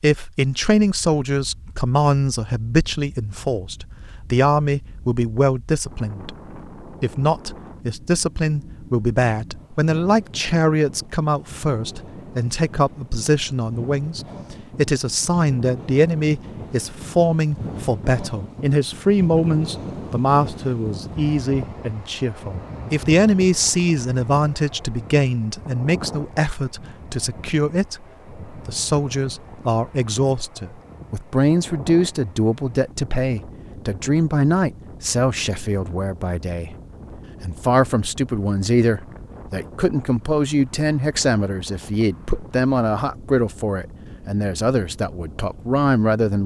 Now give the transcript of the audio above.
If in training soldiers commands are habitually enforced, the army will be well disciplined. If not, its discipline will be bad. When the light chariots come out first and take up a position on the wings, it is a sign that the enemy is forming for battle. In his free moments, the master was easy and cheerful. If the enemy sees an advantage to be gained and makes no effort to secure it, the soldiers are exhausted. With brains reduced, a doable debt to pay, to dream by night, sell Sheffield ware by day. And far from stupid ones either, that couldn't compose you 10 hexameters if ye'd put them on a hot griddle for it, and there's others that would talk rhyme rather than